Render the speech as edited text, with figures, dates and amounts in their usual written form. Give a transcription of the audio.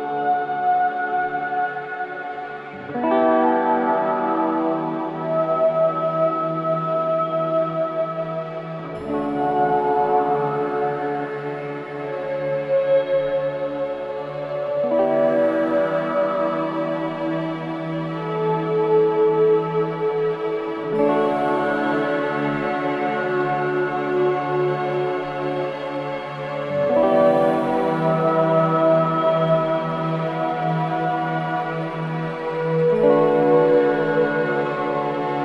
(no speech)